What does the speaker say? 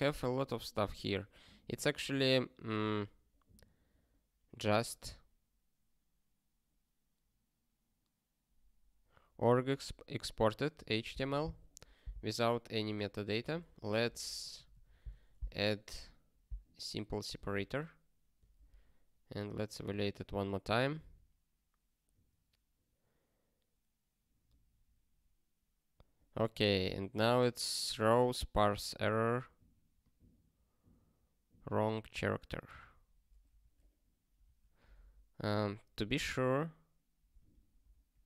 have a lot of stuff here. It's actually just org exported HTML without any metadata. Let's add a simple separator and let's evaluate it one more time. Okay, and now it's rows parse error, wrong character. To be sure,